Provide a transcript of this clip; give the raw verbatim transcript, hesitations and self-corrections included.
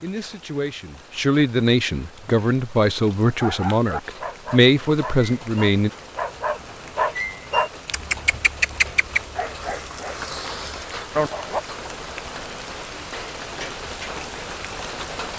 In this situation, surely the nation, governed by so virtuous a monarch, may for the present remain in